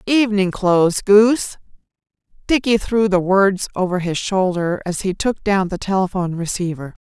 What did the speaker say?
Evening clothes, Goose." Dickie threw the words over his shoulder as he took down the telephone receiver.